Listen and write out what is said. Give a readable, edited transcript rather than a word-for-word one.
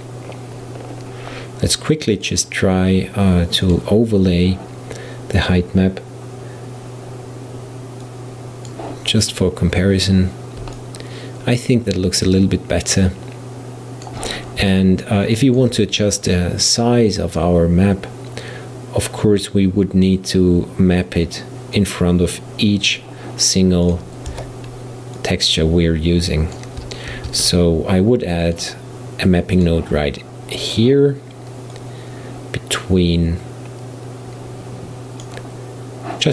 Let's quickly just try to overlay the height map just for comparison. I think that looks a little bit better. And if you want to adjust the size of our map, of course we would need to map it in front of each single texture we're using. So I would add a mapping node right here between